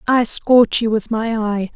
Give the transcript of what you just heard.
I scorch you with my eye.